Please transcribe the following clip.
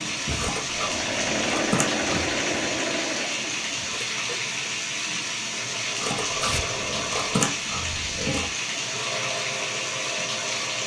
(no speech)